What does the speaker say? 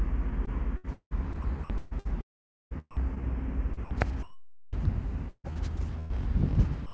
(no speech)